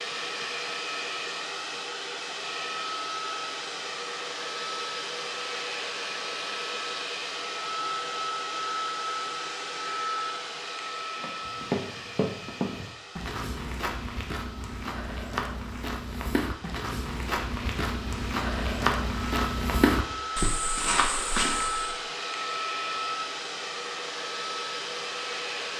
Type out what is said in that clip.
(no speech)